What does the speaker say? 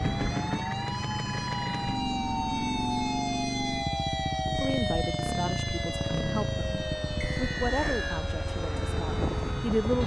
Invited the Scottish people to come and help them. With whatever object he went to Scotland, he did little